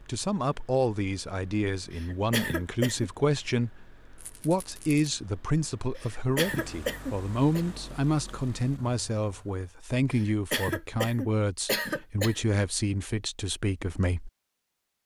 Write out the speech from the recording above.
To sum up all these ideas in one inclusive question, what is the principle of heredity? For the moment, I must content myself with thanking you for the kind words in which you have seen fit to speak of me.